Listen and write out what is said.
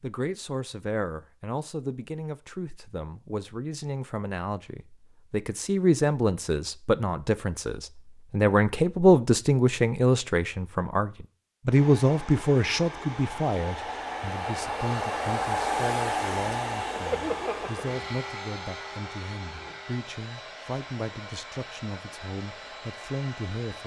The great source of error, and also the beginning of truth to them, was reasoning from analogy. They could see resemblances, but not differences, and they were incapable of distinguishing illustration from argument. But he was off before a shot could be fired, and the disappointed hunters followed long and far, resolved not to go back empty-handed. Reaching, frightened by the destruction of its home, had flown to her